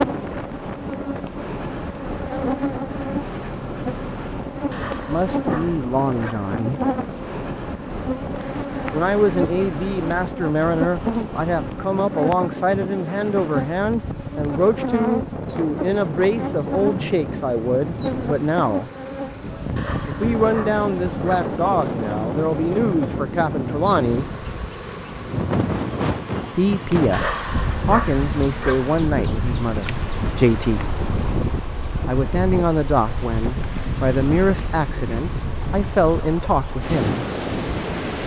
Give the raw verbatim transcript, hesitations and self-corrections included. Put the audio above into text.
Must be Long John. When I was an A B Master Mariner, I have come up alongside of him hand over hand and broached him to in a brace of old shakes I would, but now, if we run down this black dog now, there'll be news for Captain Trelawney. P P S. Hawkins may stay one night with his mother, J T. I was standing on the dock when, by the merest accident, I fell in talk with him.